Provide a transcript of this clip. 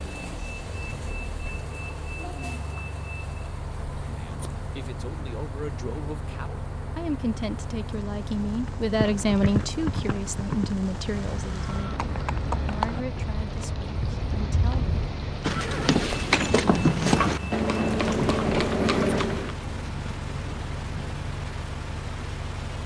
If it's only over a drove of cattle. I am content to take your liking me without examining too curiously into the materials it is made of. Margaret tried to speak and tell me.